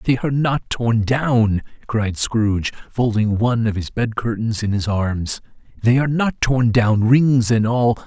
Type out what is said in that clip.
"They are not torn down," cried Scrooge, folding one of his bed curtains in his arms. "They are not torn down, rings and all.